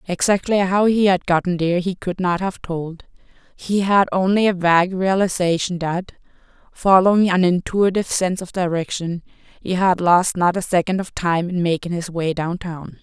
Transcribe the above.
Exactly how he had gotten there he could not have told. He had only a vague realization that, following an intuitive sense of direction, he had lost not a second of time in making his way downtown.